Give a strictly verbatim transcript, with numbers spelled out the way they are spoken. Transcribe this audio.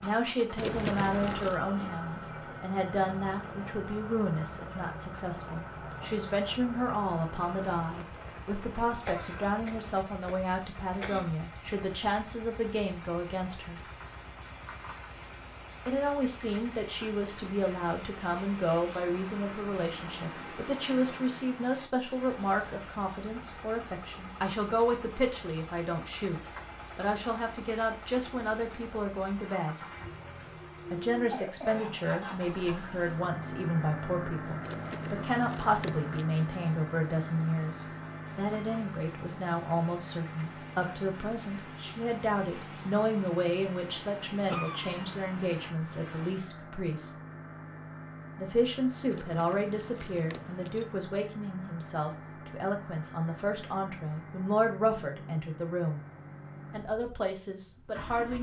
Now she had taken the matter into her own hands, and had done that which would be ruinous if not successful. She was venturing her all upon the die, with the prospect of drowning herself on the way out to Patagonia should the chances of the game go against her. It had always seemed that she was to be allowed to come and go by reason of her relationship, but that she was to receive no special mark of confidence or affection. "I shall go with the Pytchley if I don't shoot, but I shall have to get up just when other people are going to bed." A generous expenditure may be incurred once even by poor people, but cannot possibly be maintained over a dozen years. That at any rate was now almost certain. Up to the present she had doubted, knowing the way in which such men will change their engagements at the least caprice. The fish and soup had already disappeared, and the Duke was wakening himself to eloquence on the first entree when Lord Rufford entered the room. And other places, but hardly